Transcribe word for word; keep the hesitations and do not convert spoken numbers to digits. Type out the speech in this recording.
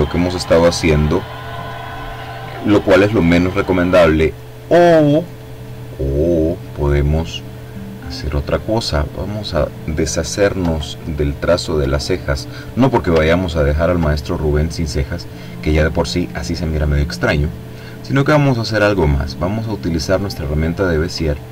lo que hemos estado haciendo, lo cual es lo menos recomendable. O, o podemos hacer otra cosa. Vamos a deshacernos del trazo de las cejas, no porque vayamos a dejar al maestro Rubén sin cejas, que ya de por sí así se mira medio extraño, sino que vamos a hacer algo más. Vamos a utilizar nuestra herramienta de Bezier